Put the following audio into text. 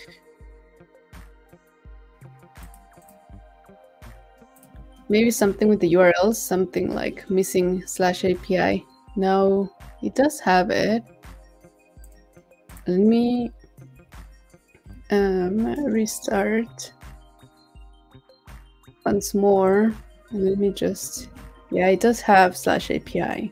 Maybe something with the URLs, something like missing /API. No, it does have it. Let me restart once more. And let me just, yeah, it does have /API.